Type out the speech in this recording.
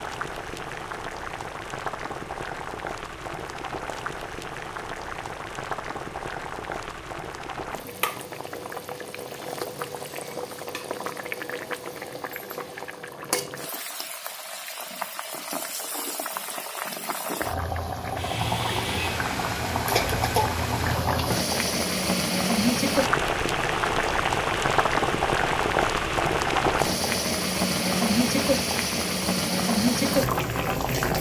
(no speech)